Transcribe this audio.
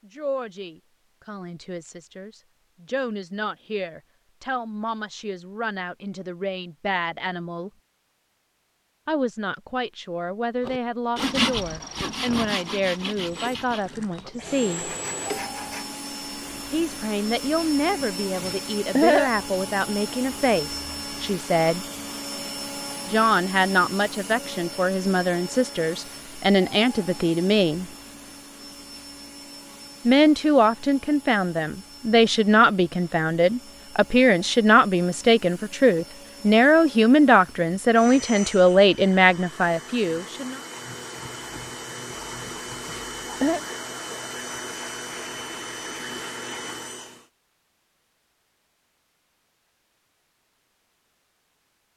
"Georgie," calling to his sisters, "Joan is not here. Tell mamma she has run out into the rain, bad animal." I was not quite sure whether they had locked the door, and when I dared move, I got up and went to see. "He's praying that you'll never be able to eat a bitter apple without making a face," she said. John had not much affection for his mother and sisters, and an antipathy to me. Men too often confound them. They should not be confounded. Appearance should not be mistaken for truth. Narrow human doctrines that only tend to elate and magnify a few should not...